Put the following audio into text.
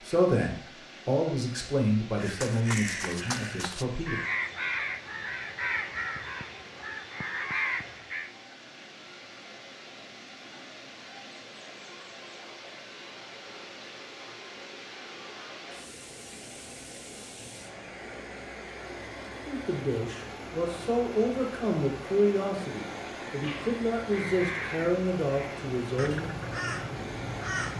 So then, all was explained by the submarine explosion of this torpedo. Bush was so overcome with curiosity that he could not resist carrying it off to his own